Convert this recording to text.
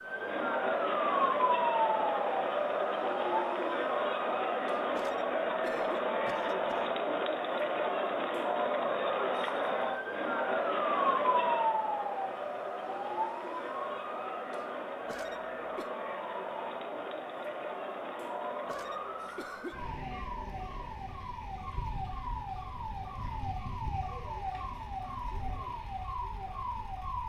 (no speech)